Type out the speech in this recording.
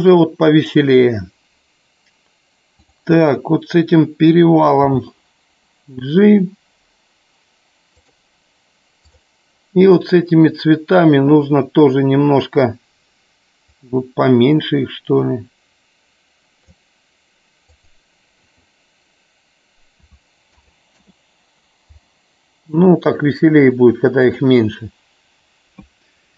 уже вот повеселее. Так, вот с этим перевалом G. И вот с этими цветами нужно тоже немножко вот поменьше их, что ли. Ну, так веселее будет, когда их меньше.